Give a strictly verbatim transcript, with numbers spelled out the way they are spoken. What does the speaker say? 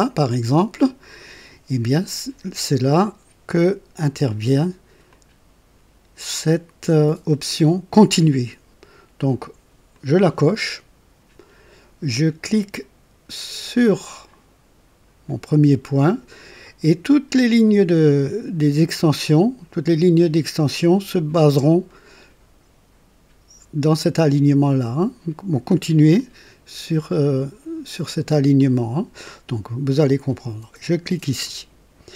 par exemple, eh bien, c'est là que intervient cette euh, option « Continuer ». Donc, je la coche, je clique sur mon premier point, et toutes les lignes de, des extensions, toutes les lignes d'extension se baseront dans cet alignement-là. Hein. Vont continuer sur, euh, sur cet alignement. Hein. Donc, vous allez comprendre. Je clique ici.